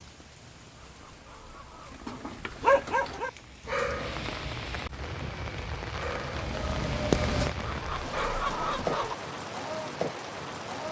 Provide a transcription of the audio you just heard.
(no speech)